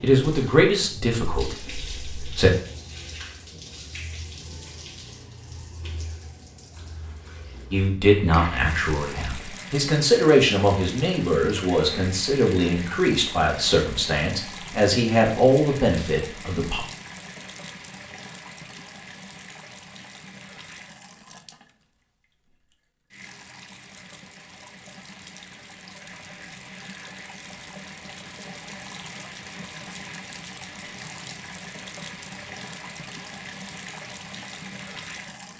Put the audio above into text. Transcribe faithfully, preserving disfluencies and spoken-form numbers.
It is with the greatest difficulty. Sit. You did not actually have. His consideration among his neighbors was considerably increased by the circumstance, as he had all the benefit of the po-